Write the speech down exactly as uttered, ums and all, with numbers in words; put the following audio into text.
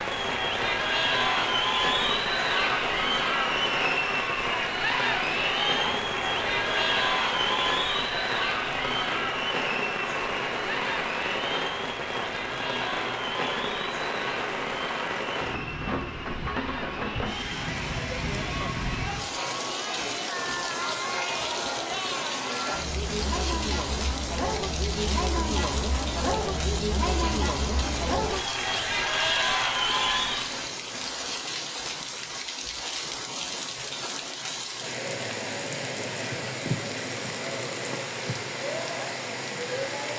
(no speech)